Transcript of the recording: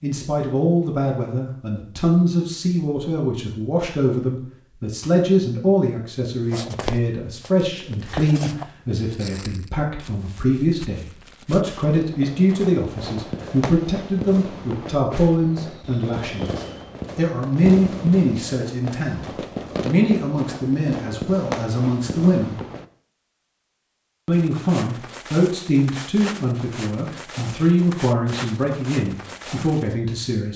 In spite of all the bad weather and the tons of sea water which had washed over them, the sledges and all the accessories appeared as fresh and clean as if they had been packed on the previous day. Much credit is due to the officers who protected them with tarpaulins and lashings. There are many such in town, many amongst the men as well as amongst the women. Remaining 5, Oates deemed 2 unfit for work and 3 requiring some breaking in before getting to serious